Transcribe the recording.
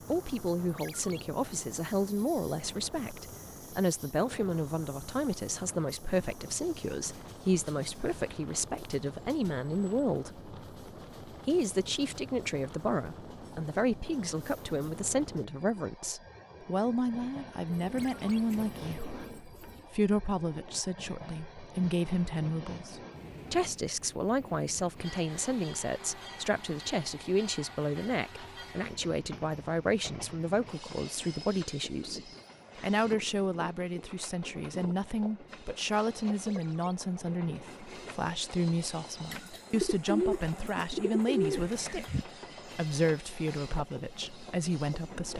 All people who hold sinecure offices are held in more or less respect, and as the Belfiuman of Vondervotteimittis has the most perfect of sinecures, he is the most perfectly respected of any man in the world. He is the chief dignitary of the borough, and the very pigs look up to him with a sentiment of reverence. Well, my lad, I've never met anyone like you. Fyodor Pavlovich said shortly, and gave him 10 rubles. Chest discs were likewise self-contained sending sets, strapped to the chest a few inches below the neck, and actuated by the vibrations from the vocal cords through the body tissues. An outer show elaborated through centuries, and nothing but charlatanism and nonsense underneath flashed through Miasov's mind. He used to jump up and thrash even ladies with a stick, observed Fyodor Pavlovich as he went up the steps.